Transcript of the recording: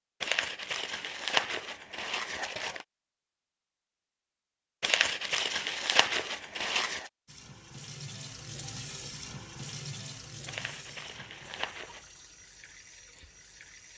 (no speech)